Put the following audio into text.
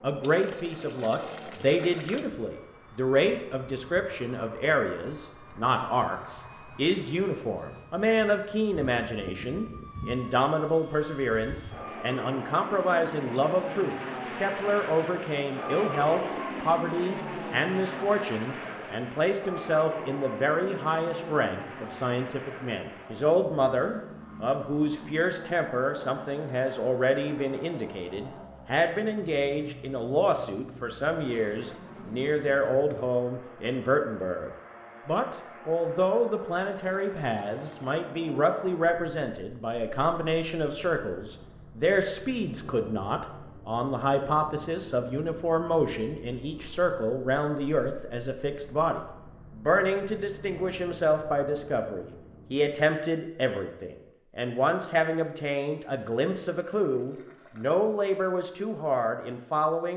A great piece of luck. They did beautifully. The rate of description of areas, not arcs, is uniform. A man of keen imagination, indomitable perseverance, and uncompromising love of truth, Kepler overcame ill health, poverty, and misfortune, and placed himself in the very highest rank of scientific men. His old mother, of whose fierce temper something has already been indicated, had been engaged in a lawsuit for some years near their old home in Württemberg. But although the planetary paths might be roughly represented by a combination of circles, their speeds could not, on the hypothesis of uniform motion in each circle round the Earth as a fixed body. Burning to distinguish himself by discovery, he attempted everything, and once having obtained a glimpse of a clue, no labor was too hard in following